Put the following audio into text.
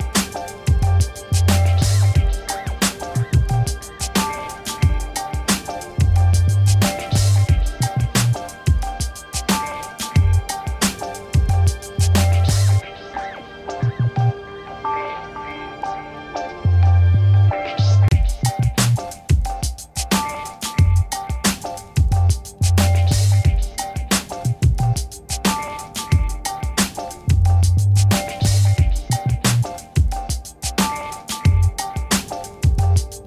(no speech)